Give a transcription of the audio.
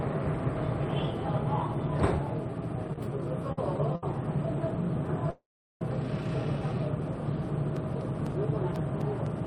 (no speech)